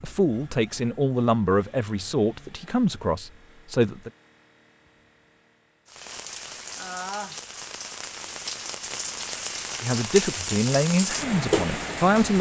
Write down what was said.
A fool takes in all the lumber of every sort that he comes across, so that the he has a difficulty in laying his hands upon it. If I am to